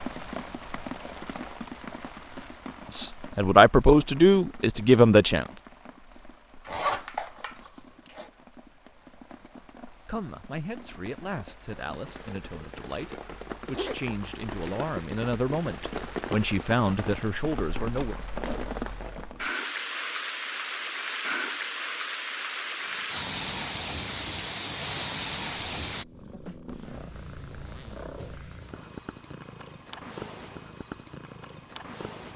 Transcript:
And what I propose to do is to give him the chance. "Come, my head's free at last," said Alice in a tone of delight, which changed into alarm in another moment, when she found that her shoulders were nowhere.